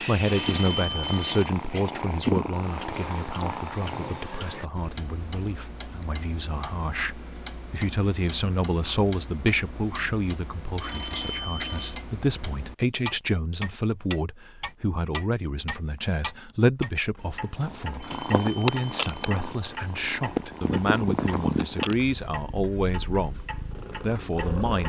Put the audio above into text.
My headache was no better, and the surgeon paused from his work long enough to give me a powerful drug that would depress the heart and bring relief. My views are harsh. The futility of so noble a soul as the bishop will show you the compulsion for such harshness. At this point, H.H. Jones and Philip Ward, who had already risen from their chairs, led the bishop off the platform, while the audience sat breathless and shocked. The man with whom one disagrees are always wrong. Therefore, the mind